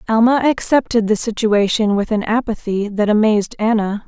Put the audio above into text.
Alma accepted the situation with an apathy that amazed Anna.